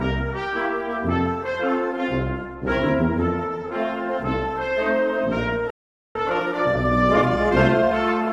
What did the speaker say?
(no speech)